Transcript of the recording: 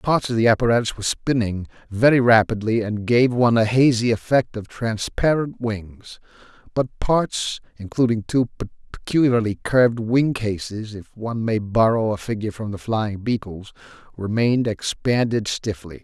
Parts of the apparatus were spinning very rapidly and gave one a hazy effect of transparent wings. But parts, including two peculiarly curved wing cases, if one may borrow a figure from the flying beetles, remained expanded stiffly.